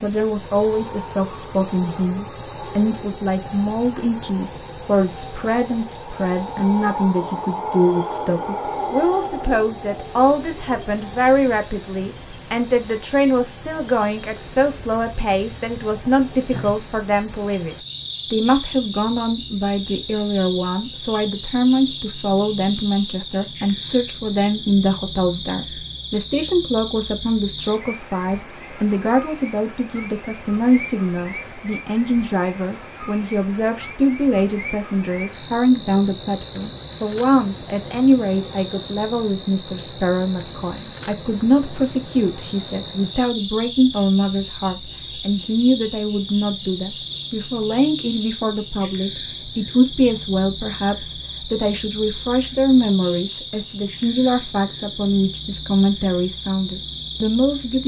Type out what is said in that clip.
But there was always a soft-spoken hue, and it was like mold in cheese, for it spread, and nothing that you could do would stop it. We will suppose that all this happened very rapidly, and that the train was still going at so slow a pace that it was not difficult for them to leave it. They must have gone on by the earlier one, so I determined to follow them to Manchester and search for them in the hotels there. The station clock was upon the stroke of 5, and the guard was about to give the customary signal, the engine driver, when he observed 2 belated passengers hurrying down the platform. For once, at any rate, I got level with Mr. Sparrow MacCoy. I could not prosecute, he said, without breaking our mother's heart, and he knew that I would not do that. Before laying it before the public, it would be as well, perhaps, that I should refresh their memories as to the singular facts upon which this commentary is founded. The most